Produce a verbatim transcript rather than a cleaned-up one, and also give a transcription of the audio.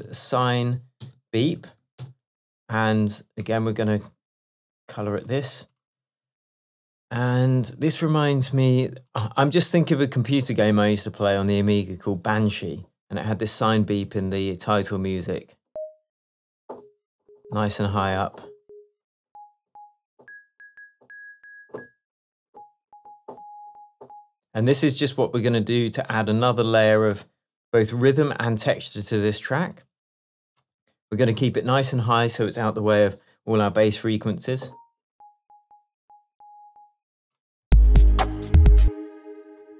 sign beep. And again, we're going to color it this. And this reminds me, I'm just thinking of a computer game I used to play on the Amiga called Banshee. And it had this sign beep in the title music. Nice and high up. And this is just what we're going to do to add another layer of both rhythm and texture to this track. We're going to keep it nice and high so it's out the way of all our bass frequencies.